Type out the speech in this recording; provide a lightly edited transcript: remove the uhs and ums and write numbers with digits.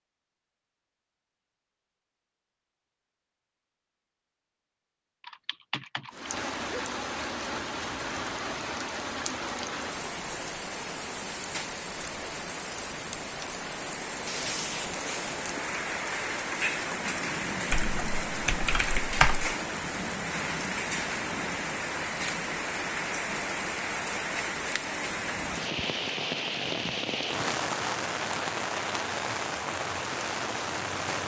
(no speech)